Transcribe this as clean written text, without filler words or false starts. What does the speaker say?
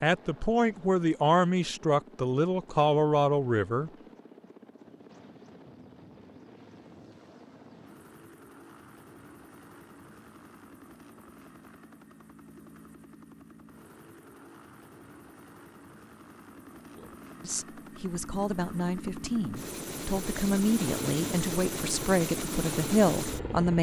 At the point where the Army struck the Little Colorado River, he was called about 9:15, told to come immediately and to wait for Sprague at the foot of the hill on the main